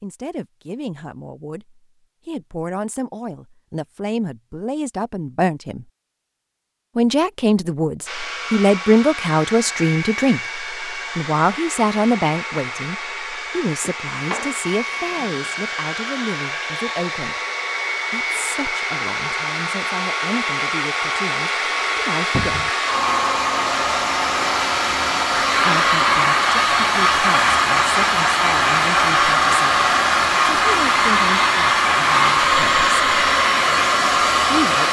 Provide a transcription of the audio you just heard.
Instead of giving her more wood, he had poured on some oil, and the flame had blazed up and burnt him. When Jack came to the woods, he led Brindle Cow to a stream to drink, and while he sat on the bank waiting, he was surprised to see a fairy slip out of a lily as it opened. "It's such a long time since I had anything to do with cartoons. Did I forget?" Elephant Jack just quickly passed by second star and waiting purposes, so he was thinking fast about his purpose. He liked